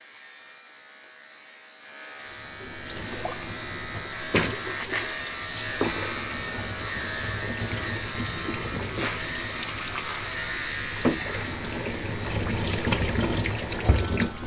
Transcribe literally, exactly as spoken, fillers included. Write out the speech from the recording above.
(no speech)